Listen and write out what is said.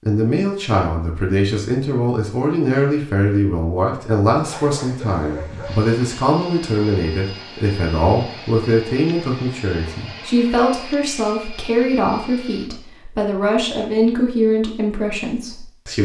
In the male child, the predaceous interval is ordinarily fairly well marked and lasts for some time, but it is commonly terminated, if at all, with the attainment of maturity. She felt herself carried off her feet by the rush of incoherent impressions.